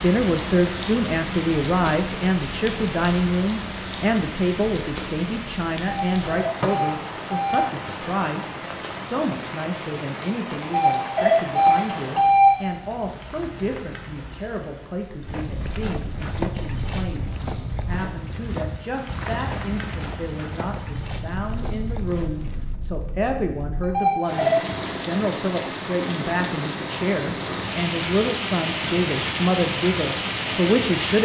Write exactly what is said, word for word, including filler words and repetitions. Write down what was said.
Dinner was served soon after we arrived, and the cheerful dining room and the table with its dainty china and bright silver was such a surprise, so much nicer than anything we had expected to find here, and all so different from the terrible places we had seen since reaching the plain. Happened too that just that instant there was not a sound in the room, so everyone heard the blundering. General Philip straightened back in his chair, and his little son gave a smothered giggle, for which he should